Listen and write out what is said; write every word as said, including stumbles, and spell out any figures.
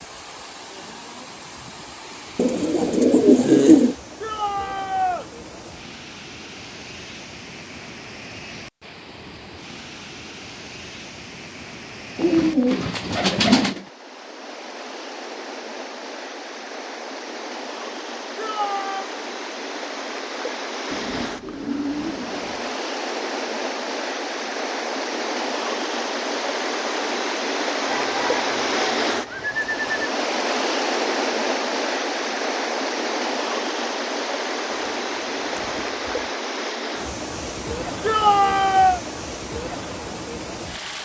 (no speech)